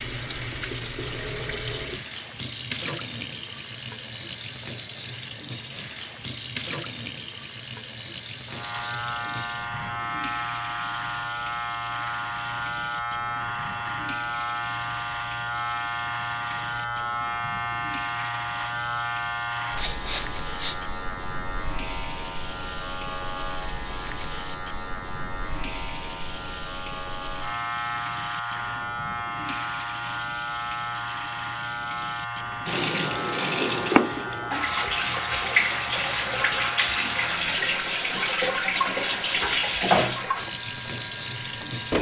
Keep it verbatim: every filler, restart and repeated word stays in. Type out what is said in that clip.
(no speech)